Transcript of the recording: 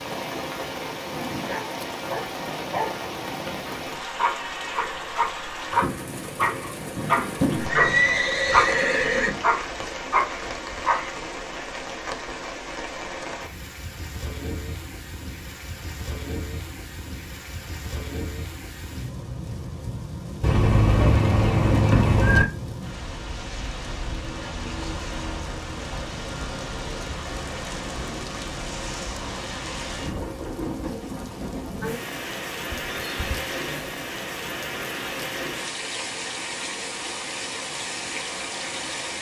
(no speech)